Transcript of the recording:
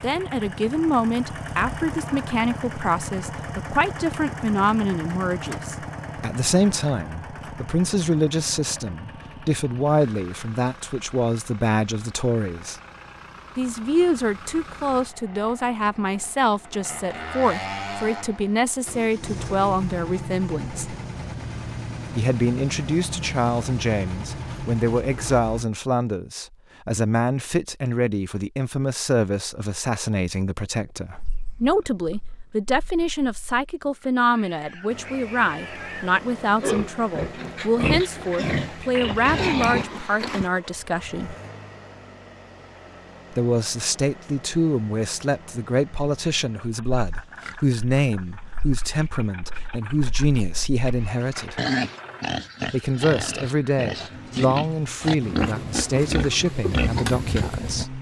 Then at a given moment, after this mechanical process, a quite different phenomenon emerges. At the same time, the prince's religious system differed widely from that which was the badge of the Tories. These views are too close to those I have myself just set forth for it to be necessary to dwell on their resemblance. He had been introduced to Charles and James when they were exiles in Flanders, as a man fit and ready for the infamous service of assassinating the Protector. Notably, the definition of psychical phenomena at which we arrive, not without some trouble, will henceforth play a rather large part in our discussion. There was the stately tomb where slept the great politician whose blood, whose name, whose temperament, and whose genius he had inherited. They conversed every day, long and freely, about the state of the shipping and the dockyards.